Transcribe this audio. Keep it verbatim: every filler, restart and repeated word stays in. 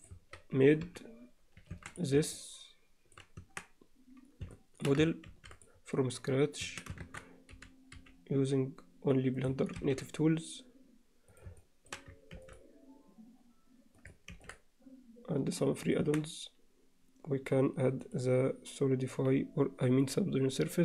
made this model from scratch using only Blender native tools, and some free add-ons. We can add the solidify or I mean subdivision surface